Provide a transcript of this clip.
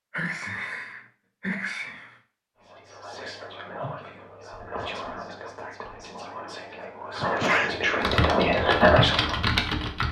(no speech)